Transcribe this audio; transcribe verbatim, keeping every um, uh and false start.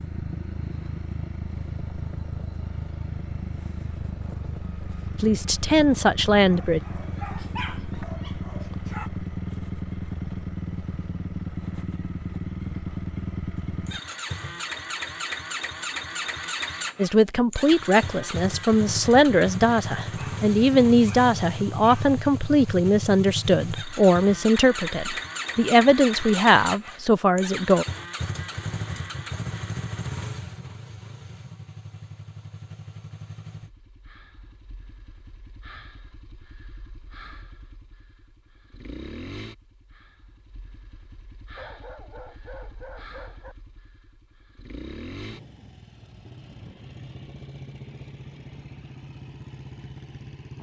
At least ten such land bridges. With complete recklessness from the slenderest data, and even these data he often completely misunderstood or misinterpreted. The evidence we have, so far as it goes,